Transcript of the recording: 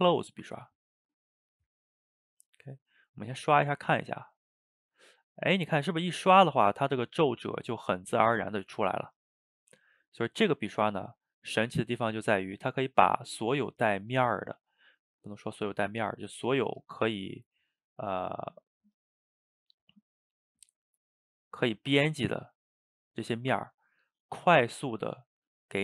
close 必刷。OK， 我们先刷一下看一下。哎，你看是不是一刷的话，它这个皱褶就很自然而然的出来了。所以这个笔刷呢，神奇的地方就在于它可以把所有带面儿的，不能说所有带面儿，就所有可以编辑的这些面儿，快速的